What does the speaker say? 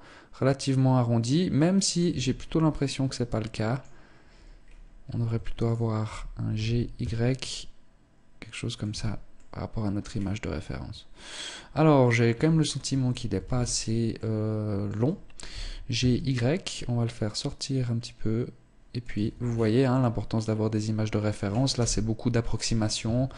relativement arrondi, même si j'ai plutôt l'impression que c'est pas le cas. On devrait plutôt avoir un GY, quelque chose comme ça, par rapport à notre image de référence. Alors, j'ai quand même le sentiment qu'il n'est pas assez long. GY, on va le faire sortir un petit peu. Et puis, vous voyez hein, l'importance d'avoir des images de référence. Là, c'est beaucoup d'approximations.